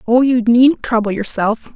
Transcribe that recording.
or you needn't trouble yourself.